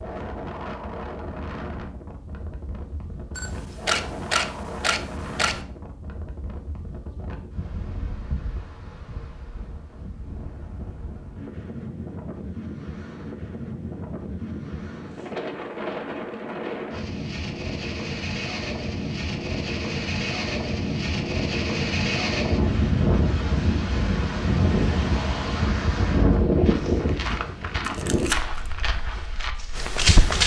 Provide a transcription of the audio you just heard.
(no speech)